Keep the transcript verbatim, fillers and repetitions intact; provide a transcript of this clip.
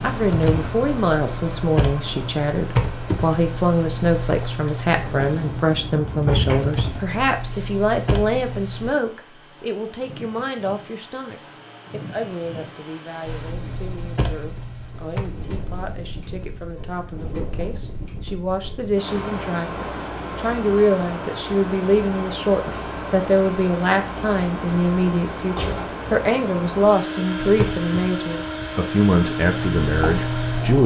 "I've ridden over forty miles since morning," she chattered, while he flung the snowflakes from his hat brim and brushed them from his shoulders. "Perhaps if you light the lamp and smoke, it will take your mind off your stomach." "It's ugly enough to be valuable," Timmy observed, eyeing the teapot as she took it from the top of the bookcase. She washed the dishes and dried them, trying to realize that she would be leaving Miss Shorten, that there would be a last time in the immediate future. Her anger was lost in grief and amazement. A few months after the marriage, Julie